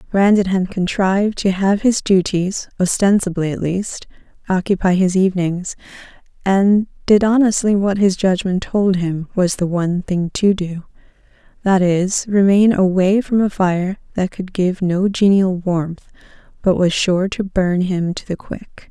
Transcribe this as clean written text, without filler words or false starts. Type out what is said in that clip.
Brandon had contrived to have his duties, ostensibly at least, occupy his evenings, and did honestly what his judgment told him was the one thing to do. That is, remain away from a fire that could give no genial warmth, but was sure to burn him to the quick.